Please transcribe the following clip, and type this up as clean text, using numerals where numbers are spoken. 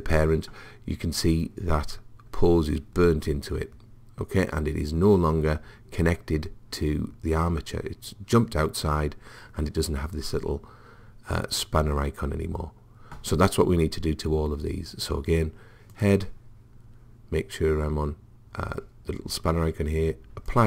parent, you can see that pose is burnt into it, okay, and it is no longer connected to the armature. It's jumped outside and it doesn't have this little spanner icon anymore. So that's what we need to do to all of these. So again, head, make sure I'm on the little spanner icon here, apply